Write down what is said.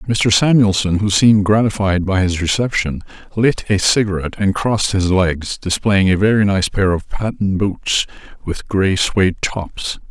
Mr. Samuelson, who seemed gratified by his reception, lit a cigarette and crossed his legs, displaying a very nice pair of patent boots with grey suede tops.